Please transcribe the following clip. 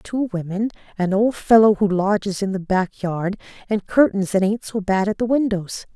2 women, an old fellow who lodges in the backyard, and curtains that ain't so bad at the windows.